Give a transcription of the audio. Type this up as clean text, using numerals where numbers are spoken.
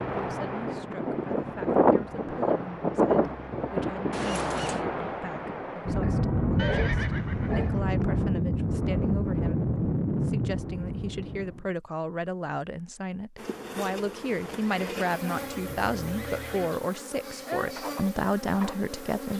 He was suddenly struck by the fact that there was a pillow under his head, which hadn't moved since he had looked back, exhausted and well-dressed. Nikolai Parfenovitch was standing over him, suggesting that he should hear the protocol read aloud and sign it. Why, look here, he might have grabbed not 2,000, but 4 or 6 for it, and bowed down to her together.